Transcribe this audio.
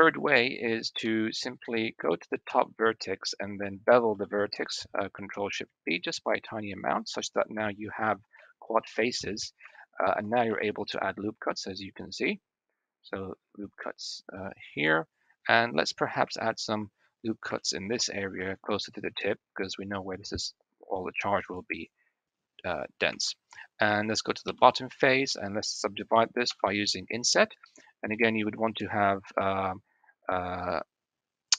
third way is to simply go to the top vertex and then bevel the vertex, Control-Shift-B, just by a tiny amount, such that now you have quad faces, and now you're able to add loop cuts, as you can see. So loop cuts here, and let's perhaps add some loop cuts in this area closer to the tip, because we know where this is, all the charge will be dense. And let's go to the bottom face and let's subdivide this by using inset. And again, you would want to have